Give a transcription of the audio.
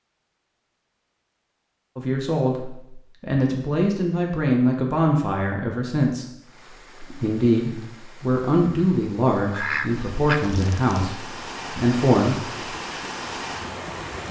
12 years old, and it's blazed in my brain like a bonfire ever since. Indeed, we're unduly large in proportion to the house and form,